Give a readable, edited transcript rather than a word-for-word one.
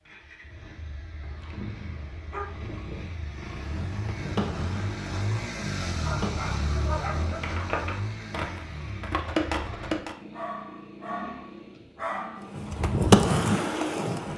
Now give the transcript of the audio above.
(no speech)